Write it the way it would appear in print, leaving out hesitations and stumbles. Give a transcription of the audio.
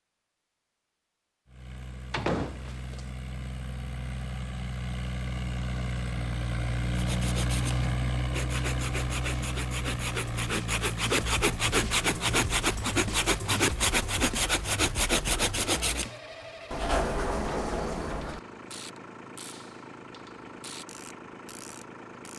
(no speech)